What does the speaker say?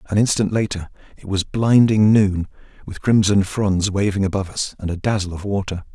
An instant later, it was blinding noon, with crimson fronds waving above us and a dazzle of water.